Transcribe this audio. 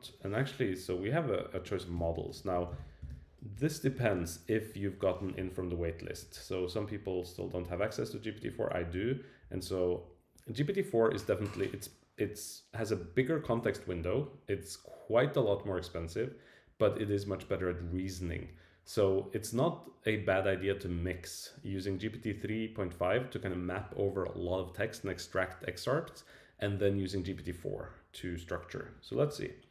And actually, so we have a choice of models. Now, this depends if you've gotten in from the waitlist. So some people still don't have access to GPT-4. I do. And so GPT-4 is definitely, it has a bigger context window. It's quite a lot more expensive, but it is much better at reasoning. So it's not a bad idea to mix using GPT 3.5 to kind of map over a lot of text and extract excerpts, and then using GPT-4 to structure. So let's see.